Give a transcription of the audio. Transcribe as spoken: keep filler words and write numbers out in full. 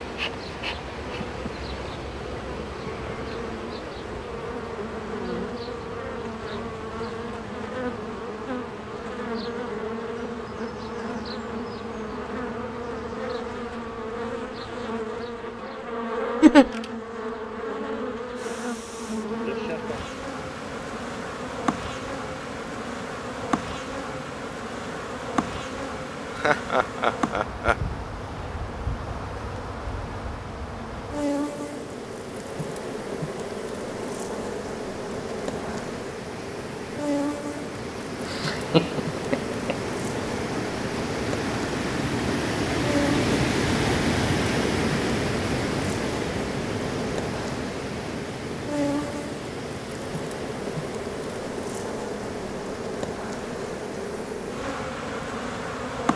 (no speech)